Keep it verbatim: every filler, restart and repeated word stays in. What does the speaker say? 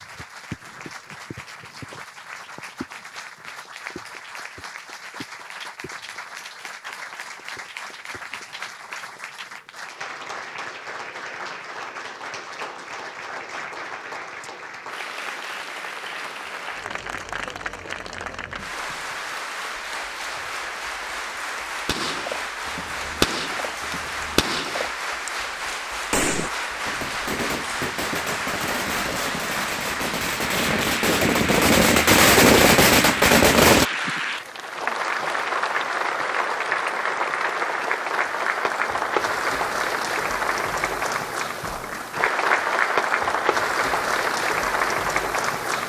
(no speech)